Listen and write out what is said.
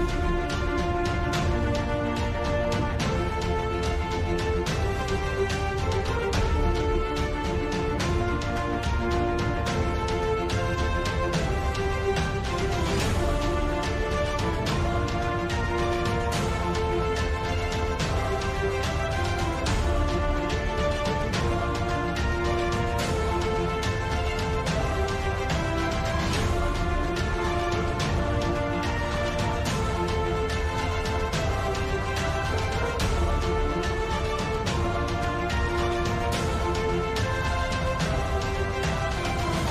(no speech)